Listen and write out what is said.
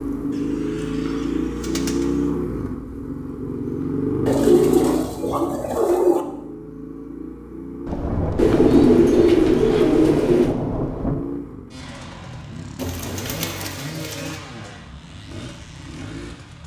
(no speech)